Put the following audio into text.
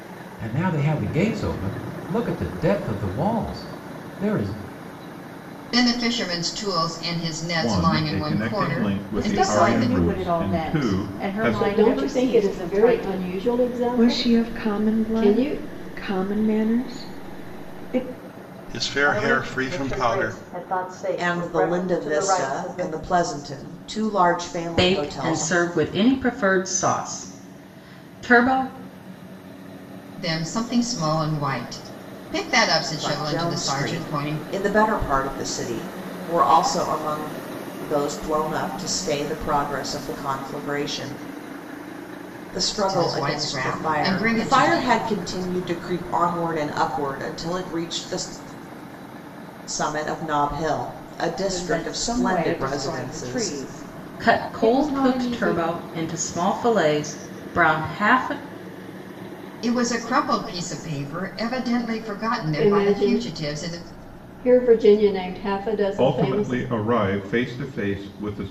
And now they have the gates open. Look at the depth of the walls. There is... Then the fisherman's tools and his nets lying in one corner, and beside the group. And two, and her mind, don't you think it is a very unusual example? Was she of common blood? Common manners? Is fair hair free from powder? And the Linda Vista and the Pleasanton, 2 large family hotels. Bake and serve with any preferred sauce. Turbo? Then something small and white. Pick that up, said Chauvelin to the sergeant, pointing. In the better part of the city, were also among those blown up to stay the progress of the conflagration. The struggle against the fire. The fire had continued to creep onward and upward until it reached the summit of Nob Hill, a district of splendid residences. Cut cold-cooked turbot into small fillets, brown half. It was a crumpled piece of paper, evidently forgotten there by the fugitives. Here Virginia named half a dozen ultimately arrived face to face with the